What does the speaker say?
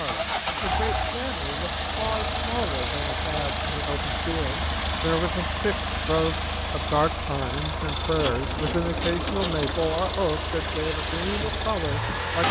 The great family was far smaller than it had in the open field. There was a thick growth of dark pines and firs, with an occasional maple or oak that gave a green of color like